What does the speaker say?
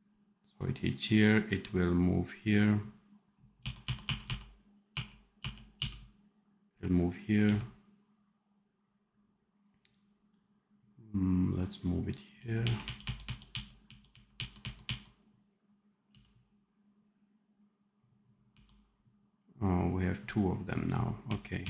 So it hits here, it will move here, it'll move here. Let's move it here. Oh, we have two of them now. Okay.